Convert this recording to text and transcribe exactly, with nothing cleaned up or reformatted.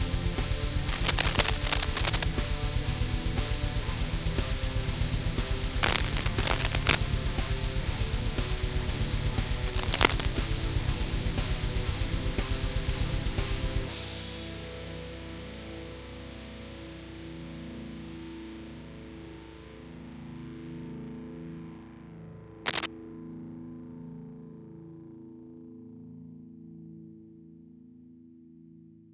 (no speech)